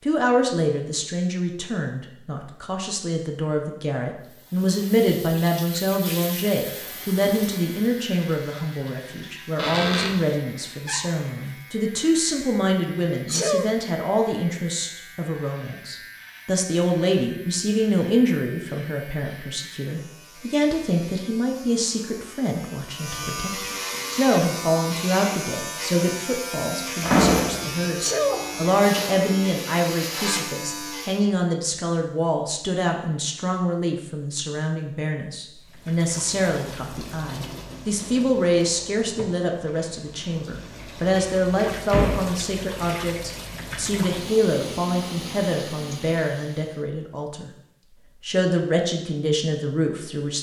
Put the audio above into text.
2 hours later, the stranger returned, knocked cautiously at the door of the garret, and was admitted by Mademoiselle de Langeais, who led him to the inner chamber of the humble refuge, where all was in readiness for the ceremony. To the two simple-minded women, this event had all the interest of a romance. Thus the old lady, receiving no injury from her apparent persecutor, began to think that he might be a secret friend watching to protect her. Snow had fallen throughout the day, so that footfalls could disperse the herds. A large ebony and ivory crucifix hanging on the discolored wall stood out in strong relief from the surrounding bareness, and necessarily caught the eye. These feeble rays scarcely lit up the rest of the chamber, but as their light fell upon the sacred objects, it seemed a halo falling from heaven upon the bare and undecorated altar, showed the wretched condition of the roof through which